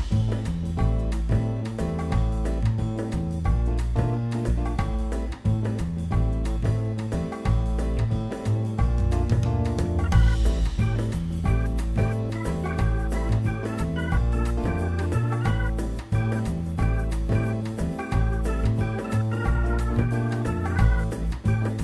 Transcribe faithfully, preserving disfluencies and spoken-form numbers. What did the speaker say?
(no speech)